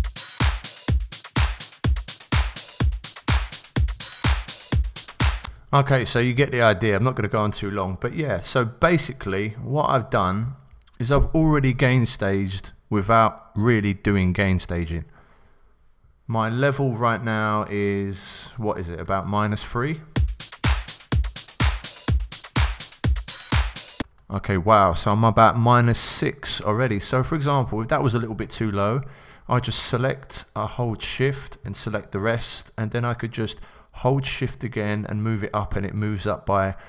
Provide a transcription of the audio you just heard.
Okay, so you get the idea. I'm not going to go on too long, but yeah, so basically what I've done is I've already gain staged without really doing gain staging. My level right now is, what is it, about -3? Okay, wow, so I'm about -6 already. So for example, if that was a little bit too low, I'll just select, hold shift and select the rest, and then I could just hold shift again and move it up, and it moves up by